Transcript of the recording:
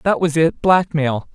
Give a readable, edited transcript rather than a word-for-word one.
That was it, blackmail.